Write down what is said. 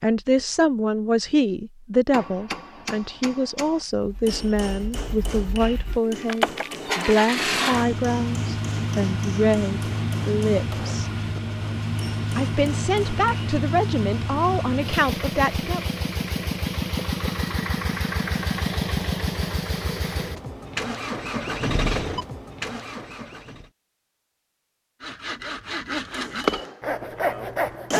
And this someone was he, the devil, and he was also this man with the white forehead, black eyebrows, and red lips. I've been sent back to the regiment all on account of that